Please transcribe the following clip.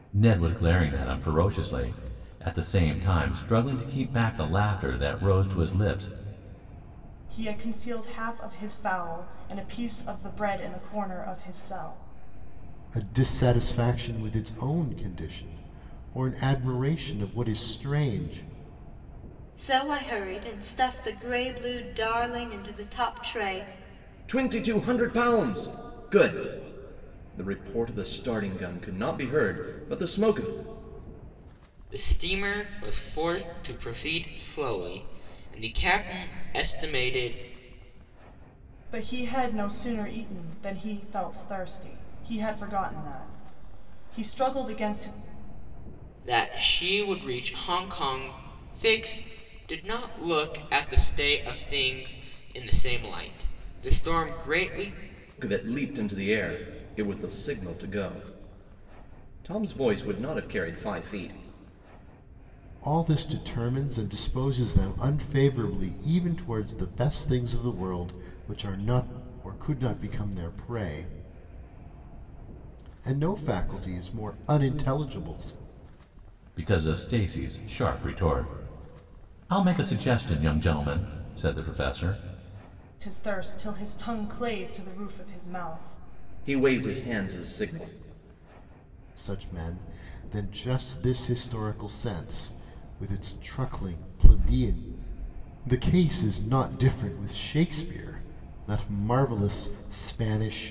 Ned was glaring at him ferociously, at the same time struggling to keep back the laughter that rose to his lips. He had concealed half of his fowl and a piece of the bread in the corner of his cell. A dissatisfaction with its own condition, or an admiration of what is strange. So I hurried and stuffed the gray-blue darling into the top tray. 2,200 pounds! Good. The report of the starting gun could not be heard, but the smoke of it. The steamer was forced to proceed slowly, and the captain estimated. But he had no sooner eaten than he felt thirsty. He had forgotten that. He struggled against it. That she would reach Hong Kong, Fix did not look at the state of things in the same light. The storm greatly of it leaped into the air. It was the signal to go. Tom's voice would not have carried 5 feet. All this determines and disposes them unfavorably even towards the best things of the world, which are not or could not become their prey. And no faculty is more unintelligible because of Stacy's sharp retort. "I'll make a suggestion, young gentlemen," said the professor. His thirst till his tongue clave to the roof of his mouth. He waved his hands as a signal. Such men, then just this historical sense, with its truckling, plebeian. The case is not different with Shakespeare, that marvelous Spanish